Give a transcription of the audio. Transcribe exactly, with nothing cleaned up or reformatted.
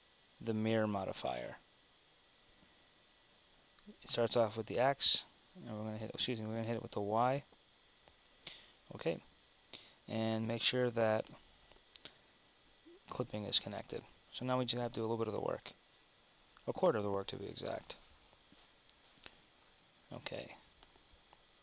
the mirror modifier. It starts off with the X, and we're going to hit. Excuse me, we're going to hit it with the Y. Okay, and make sure that clipping is connected. So now we just have to do a little bit of the work, a quarter of the work to be exact. Okay.